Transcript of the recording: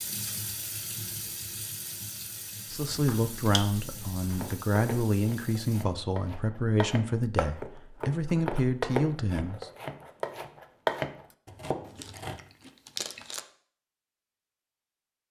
Cicely looked round on the gradually increasing bustle and preparation for the day. Everything appeared to yield to him.